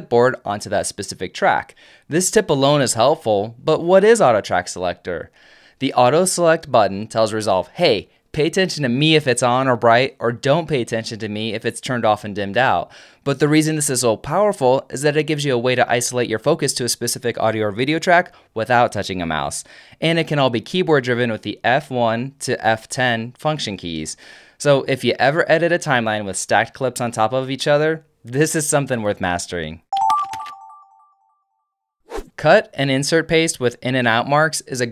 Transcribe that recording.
board onto that specific track. This tip alone is helpful, but what is Auto Track Selector? The Auto Select button tells Resolve, hey, pay attention to me if it's on or bright, or don't pay attention to me if it's turned off and dimmed out. But the reason this is so powerful is that it gives you a way to isolate your focus to a specific audio or video track without touching a mouse. And it can all be keyboard driven with the F1 to F10 function keys. So if you ever edit a timeline with stacked clips on top of each other, this is something worth mastering. Cut and insert paste with in and out marks is a